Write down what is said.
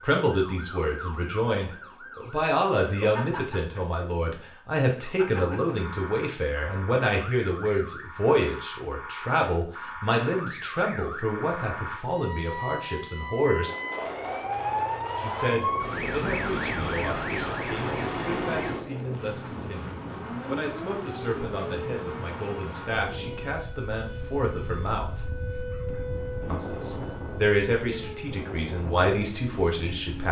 trembled at these words and rejoined, "By Allah the Omnipotent, O my lord, I have taken a loathing to wayfare, and when I hear the words voyage or travel, my limbs tremble for what hath befallen me of hardships and horrors." She said, "It hath reached me, O auspicious king, that Sinbad the seaman thus continued. When I smote the serpent on the head with my golden staff, she cast the man forth of her mouth." There is every strategic reason why these two forces should pass